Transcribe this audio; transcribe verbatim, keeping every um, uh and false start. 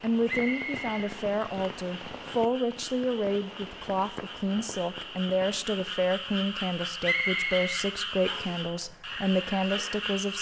And within he found a fair altar, full richly arrayed with cloth of clean silk, and there stood a fair clean candlestick, which bare six great candles, and the candlestick was of